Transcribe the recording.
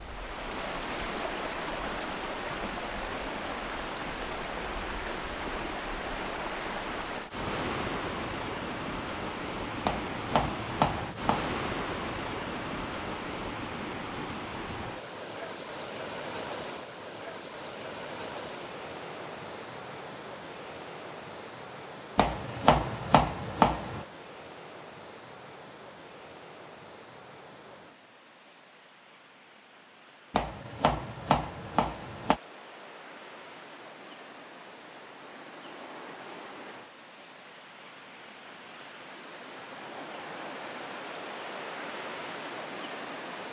(no speech)